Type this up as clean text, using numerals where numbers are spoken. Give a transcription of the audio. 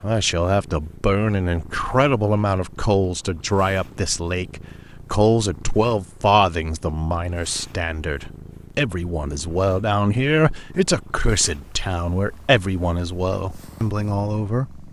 I shall have to burn an incredible amount of coals to dry up this lake. Coals at 12 farthings, the miner's standard. Everyone is well down here. It's a cursed town where everyone is well. Gambling all over.